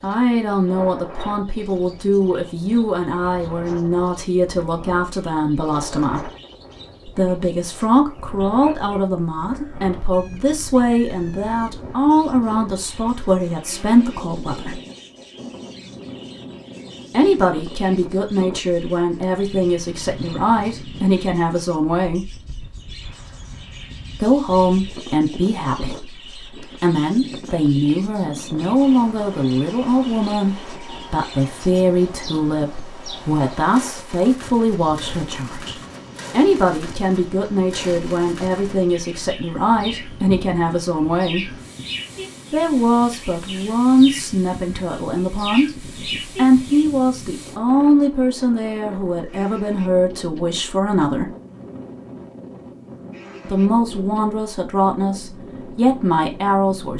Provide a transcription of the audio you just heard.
I don't know what the pond people would do if you and I were not here to look after them, Belostoma. The biggest frog crawled out of the mud and poked this way and that all around the spot where he had spent the cold weather. Anybody can be good-natured when everything is exactly right and he can have his own way. Go home and be happy. And then they knew her as no longer the little old woman, but the fairy Tulip, who had thus faithfully watched her charge. Anybody can be good-natured when everything is exactly right and he can have his own way. There was but one snapping turtle in the pond, and he was the only person there who had ever been heard to wish for another. The most wondrous adroitness, yet my arrows were